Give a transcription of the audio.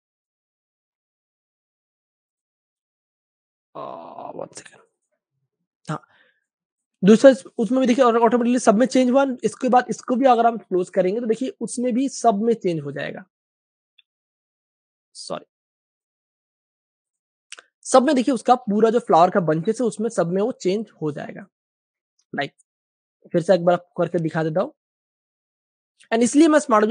1 second. हाँ, दूसरा उसमें भी देखिए ऑटोमेटिकली सब में चेंज हुआ। इसके बाद इसको भी अगर हम क्लोज करेंगे तो देखिए उसमें भी सब में चेंज हो जाएगा। सॉरी, सब में देखिए उसका पूरा जो फ्लावर का बंचेस है उसमें सब में वो चेंज हो जाएगा। लाइक फिर से एक बार करके दिखा देता हूँ। एंड इसलिए मैं स्मार्ट